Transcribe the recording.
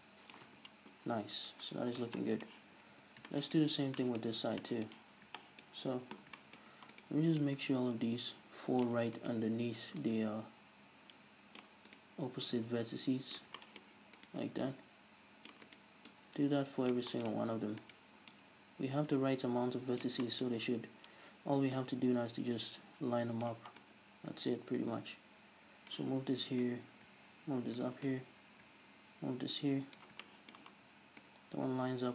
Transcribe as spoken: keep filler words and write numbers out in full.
Nice. So that is looking good. Let's do the same thing with this side too. So let me just make sure all of these fall right underneath the uh, opposite vertices, like that. Do that for every single one of them. We have the right amount of vertices, so they should, all we have to do now is to just line them up. That's it, pretty much. So move this here, move this up here, move this here. The one lines up